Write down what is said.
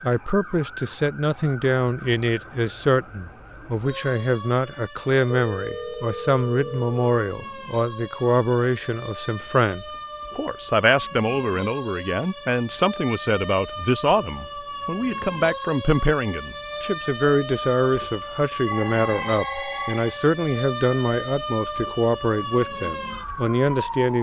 I purpose to set nothing down in it as certain, of which I have not a clear memory, or some written memorial, or the corroboration of some friend. Of course, I've asked them over and over again, and something was said about this autumn, when we had come back from Pimperingen. Bishops are very desirous of hushing the matter up, and I certainly have done my utmost to cooperate with them, on the understanding